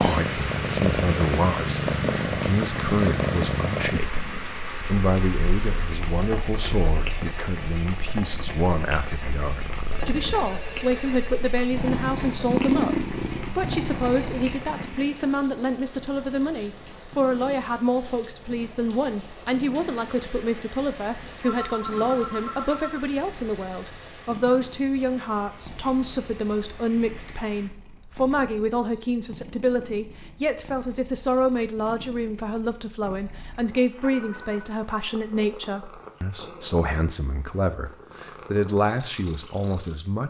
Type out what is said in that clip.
fight at the center of the rocks, and his courage was unshaken, and by the aid of his wonderful sword he cut them in pieces one after the other. To be sure, Wakem had put the Baileys in the house and sold them up, but she supposed he did that to please the man that lent Mr. Tulliver the money, for a lawyer had more folks to please than one, and he wasn't likely to put Mr. Tulliver, who had gone to law with him, above everybody else in the world. Of those two young hearts, Tom suffered the most unmixed pain, for Maggie, with all her keen susceptibility, yet felt as if the sorrow made larger room for her love to flow in, and gave breathing space to her passionate nature. So handsome and clever, that at last she was almost as much